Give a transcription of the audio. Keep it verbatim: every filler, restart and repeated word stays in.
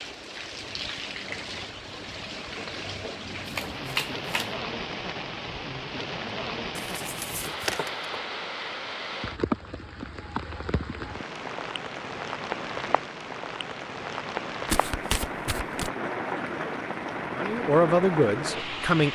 Or of other goods coming